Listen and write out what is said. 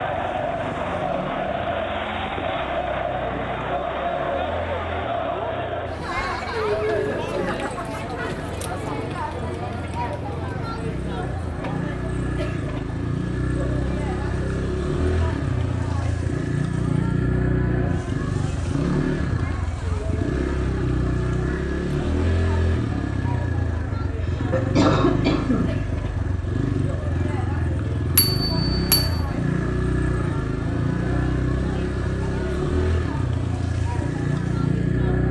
(no speech)